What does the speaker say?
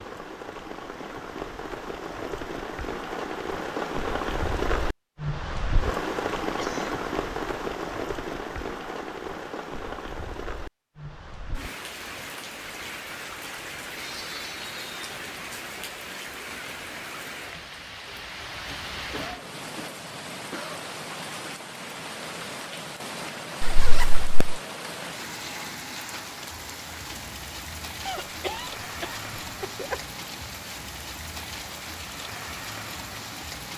(no speech)